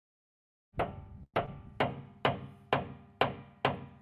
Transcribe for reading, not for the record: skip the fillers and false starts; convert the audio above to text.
(no speech)